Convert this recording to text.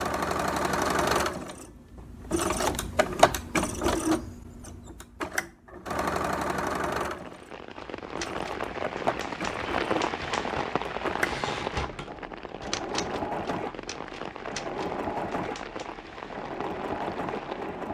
(no speech)